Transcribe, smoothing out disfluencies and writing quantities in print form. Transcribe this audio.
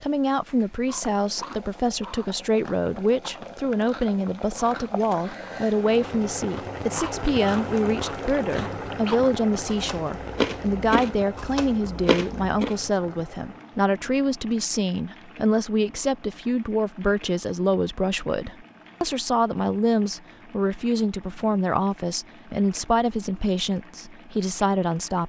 Coming out from the priest's house, the professor took a straight road, which, through an opening in the basaltic wall, led away from the sea. At 6 p.m., we reached Burdur, a village on the seashore, and the guide there, claiming his due, my uncle settled with him. Not a tree was to be seen, unless we accept a few dwarf birches as low as brushwood. The professor saw that my limbs were refusing to perform their office, and in spite of his impatience, he decided on stopping.